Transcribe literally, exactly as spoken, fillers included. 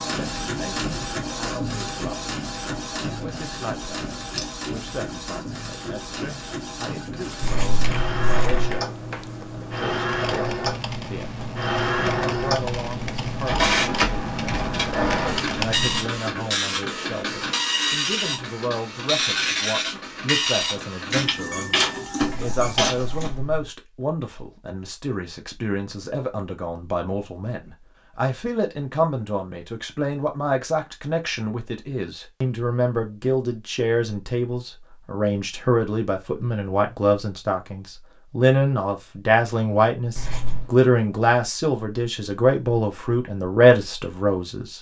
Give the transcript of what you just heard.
Maybe I'll move closer. With this lifestyle, your circumstances are necessary, and it could well, well show. First, the end. I brought along parchment paper, and I could bring a home under its shelter, and giving to the world the record of what, looked at as an adventure only, is, I suppose, one of the most wonderful and mysterious experiences ever undergone by mortal men. I feel it incumbent on me to explain what my exact connection with it is. I seem to remember gilded chairs and tables, arranged hurriedly by footmen in white gloves and stockings, linen of dazzling whiteness, glittering glass silver dishes, a great bowl of fruit, and the reddest of roses.